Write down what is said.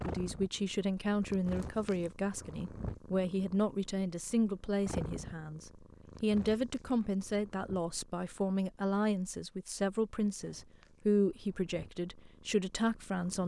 difficulties which he should encounter in the recovery of Gascony, where he had not retained a single place in his hands, he endeavoured to compensate that loss by forming alliances with several princes who, he projected, should attack France on